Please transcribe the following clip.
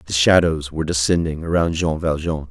The shadows were descending around Jean Valjean.